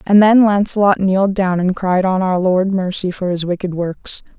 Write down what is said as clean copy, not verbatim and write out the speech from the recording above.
And then Lancelot kneeled down and cried on our Lord mercy for his wicked works.